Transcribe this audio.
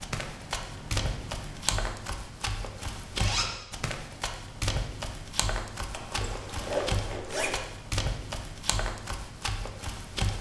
(no speech)